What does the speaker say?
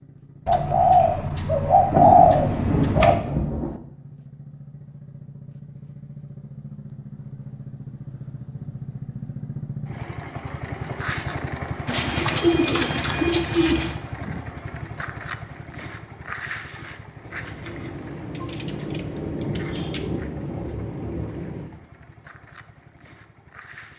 (no speech)